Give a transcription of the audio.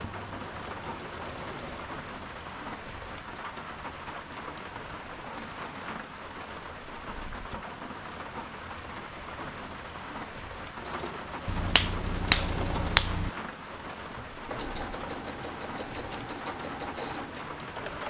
(no speech)